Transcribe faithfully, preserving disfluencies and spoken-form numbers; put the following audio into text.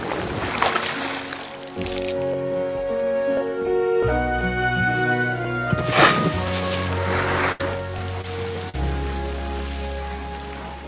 (no speech)